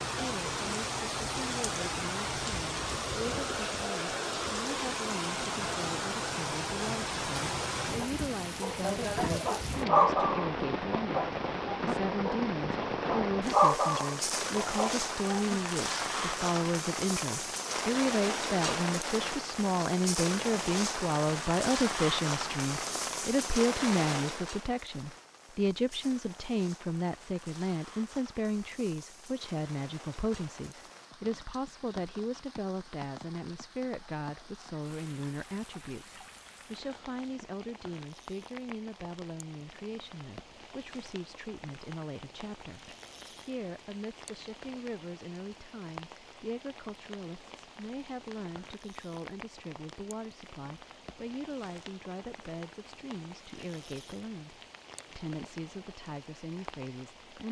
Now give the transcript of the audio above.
Recall the story in the woods, the followers of Indra. It relates that when the fish was small and in danger of being swallowed by other fish in the stream, it appealed to Manu for protection. The Egyptians obtained from that sacred land incense-bearing trees which had magical potencies. It is possible that he was developed as an atmospheric god with solar and lunar attributes. We shall find these elder demons figuring in the Babylonian creation myth, which receives treatment in a later chapter. Here, amidst the shifting rivers in early times, the agriculturalists may have learned to control and distribute the water supply by utilizing dried-up beds of streams to irrigate the land. Tendencies of the Tigris and Euphrates